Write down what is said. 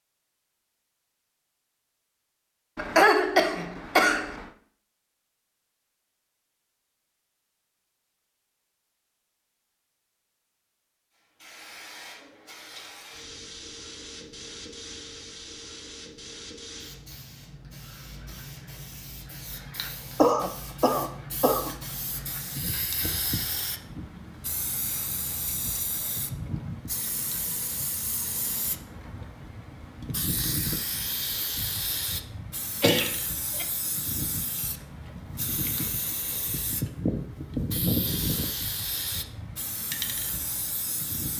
(no speech)